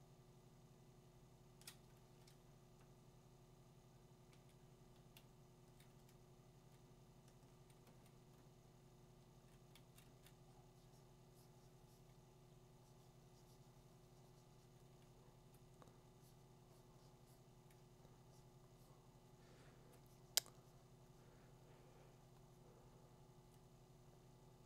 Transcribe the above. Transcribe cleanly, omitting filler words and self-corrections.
(no speech)